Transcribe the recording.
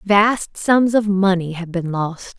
Vast sums of money have been lost.